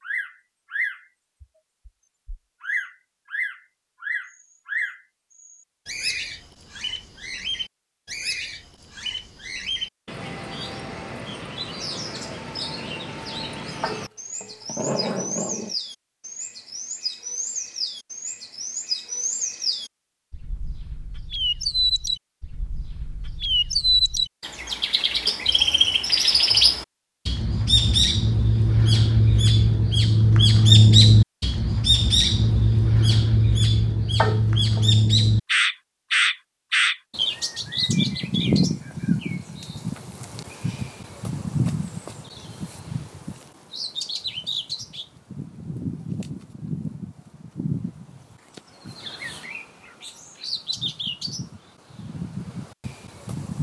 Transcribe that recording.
(no speech)